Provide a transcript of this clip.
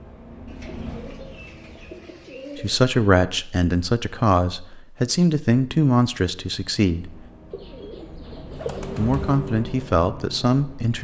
To such a wretch, and in such a cause, had seemed a thing too monstrous to succeed. The more confident he felt that some